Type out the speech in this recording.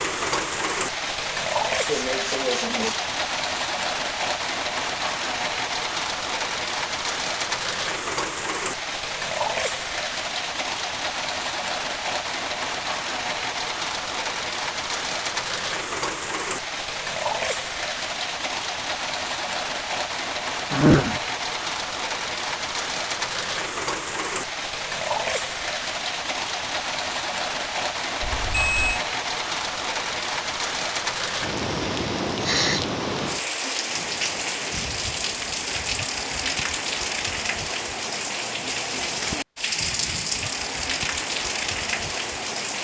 (no speech)